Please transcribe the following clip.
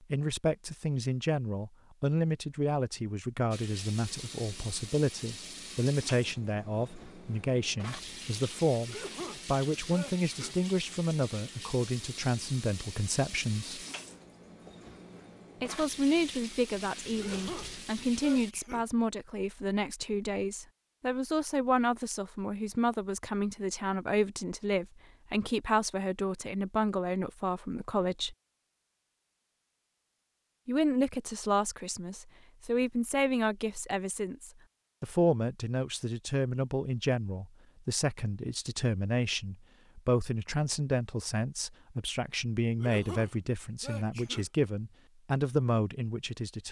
In respect to things in general, unlimited reality was regarded as the matter of all possibility. The limitation thereof, negation, is the form by which one thing is distinguished from another according to transcendental conceptions. It was renewed with vigour that evening, and continued spasmodically for the next 2 days. There was also one other sophomore whose mother was coming to the town of Overton to live and keep house for her daughter in a bungalow not far from the college. You wouldn't look at us last Christmas, so we've been saving our gifts ever since. The former denotes the determinable in general, the second its determination, both in a transcendental sense, abstraction being made of every difference in that which is given, and of the mode in which it is determined.